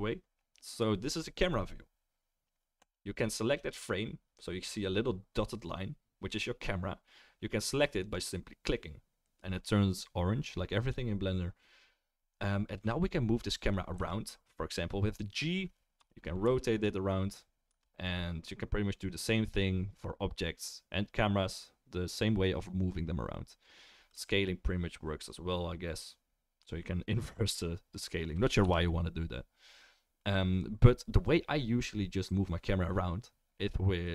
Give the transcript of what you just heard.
way. So this is a camera view. You can select that frame, so you see a little dotted line, which is your camera. You can select it by simply clicking, and it turns orange like everything in Blender. And now we can move this camera around. For example, with the G, you can rotate it around, and you can pretty much do the same thing for objects and cameras, the same way of moving them around. Scaling pretty much works as well, I guess. So you can inverse the scaling. Not sure why you want to do that. But the way I usually just move my camera around is with